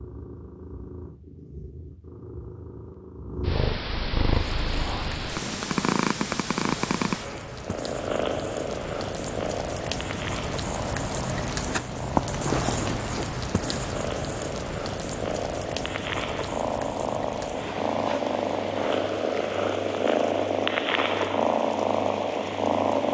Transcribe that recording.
(no speech)